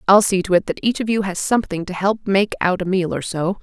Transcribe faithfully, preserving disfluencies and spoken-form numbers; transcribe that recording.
I'll see to it that each of you has something to help make out a meal or so.